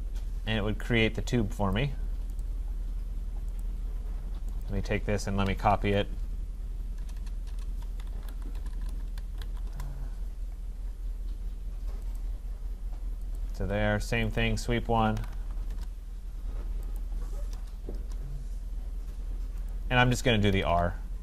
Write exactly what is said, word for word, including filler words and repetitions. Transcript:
and it would create the tube for me. Let me take this and let me copy it. So there, same thing, sweep one. And I'm just going to do the R.